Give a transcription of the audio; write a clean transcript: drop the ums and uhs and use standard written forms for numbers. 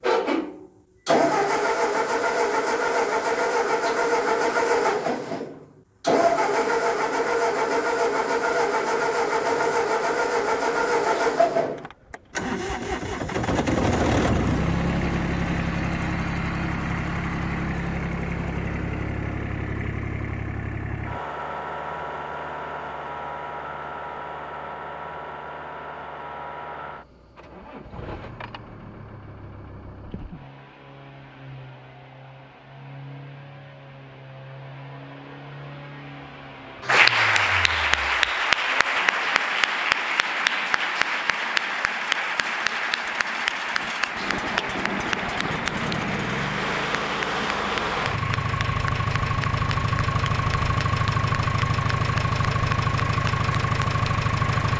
(no speech)